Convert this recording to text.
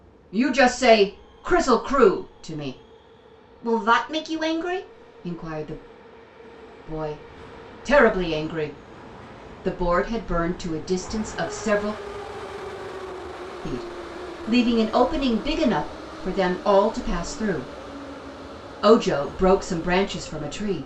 You just say Crystal Crew to me. Will that make you angry? Inquired the boy. Terribly angry. The board had burned to a distance of several feet, leaving an opening big enough for them all to pass through. Ojo broke some branches from a tree